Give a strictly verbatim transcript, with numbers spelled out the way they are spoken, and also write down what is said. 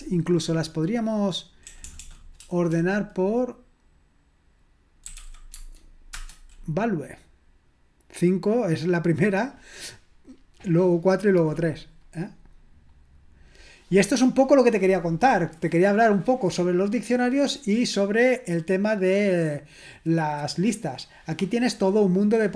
Incluso las podríamos ordenar por value. cinco es la primera, luego cuatro y luego tres. ¿eh? Y esto es un poco lo que te quería contar. Te quería hablar un poco sobre los diccionarios y sobre el tema de las listas. Aquí tienes todo un mundo de